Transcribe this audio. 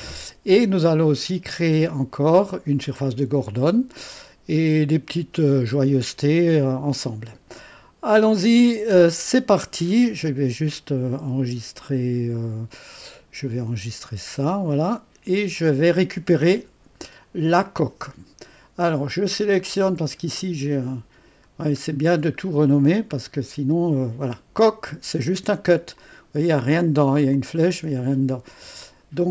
Et nous allons aussi créer encore une surface de Gordon et des petites joyeusetés ensemble. Allons-y, c'est parti. Je vais juste enregistrer, je vais enregistrer ça, voilà, et je vais récupérer la coque. Alors je sélectionne parce qu'ici j'ai ouais, c'est bien de tout renommer parce que sinon, voilà, coque, c'est juste un cut. Vous voyez, il n'y a rien dedans, il y a une flèche, mais il n'y a rien dedans. Donc